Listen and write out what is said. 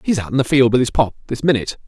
He's out in the field with his pop this minute.